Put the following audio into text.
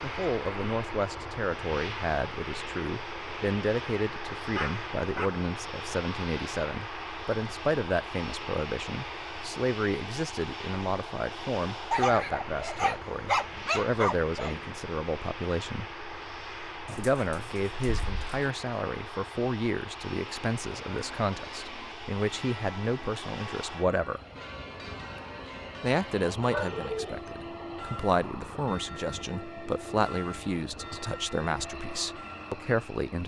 The whole of the Northwest Territory had, it is true, been dedicated to freedom by the Ordinance of 1787, but in spite of that famous prohibition, slavery existed in a modified form throughout that vast territory, wherever there was any considerable population. The governor gave his entire salary for 4 years to the expenses of this contest, in which he had no personal interest whatever. They acted as might have been expected, complied with the former suggestion, but flatly refused to touch their masterpiece. Carefully into